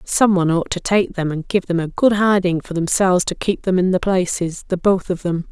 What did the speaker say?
Someone ought to take them and give them a good hiding for themselves to keep them in the places, the both of them.